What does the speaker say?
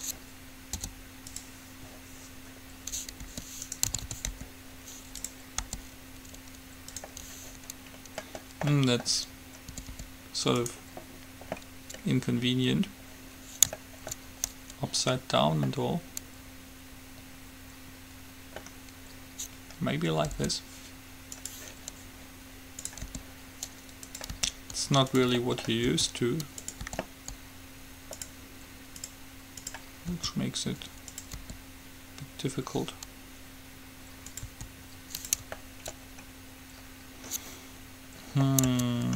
That's sort of inconvenient. Upside down and all. Maybe like this. It's not really what you're used to, which makes it a bit difficult.